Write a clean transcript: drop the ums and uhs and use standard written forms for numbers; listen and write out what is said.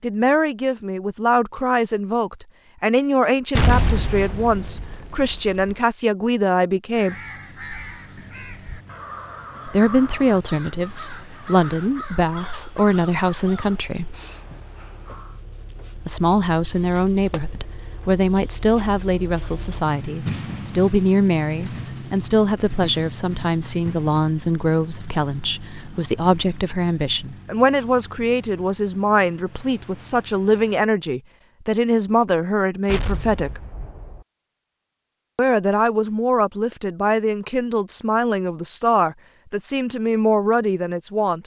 did Mary give me, with loud cries invoked, and in your ancient baptistry at once Christian and Cassia Guida I became. There have been 3 alternatives: London, Bath, or another house in the country. A small house in their own neighbourhood, where they might still have Lady Russell's society, still be near Mary, and still have the pleasure of sometimes seeing the lawns and groves of Kellynch, was the object of her ambition. And when it was created, was his mind replete with such a living energy, that in his mother her it made prophetic. Aware that I was more uplifted by the enkindled smiling of the star, that seemed to me more ruddy than its wont,